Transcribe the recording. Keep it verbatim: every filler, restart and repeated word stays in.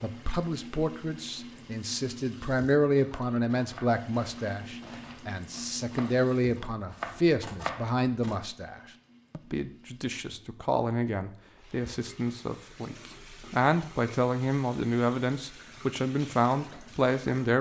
Her published portraits insisted primarily upon an immense black mustache and secondarily upon a fierceness behind the mustache. Be judicious to call in again the assistance of Wink, and by telling him of the new evidence which had been found, place him there